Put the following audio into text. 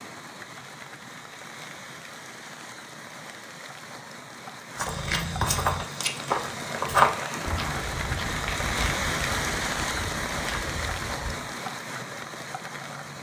(no speech)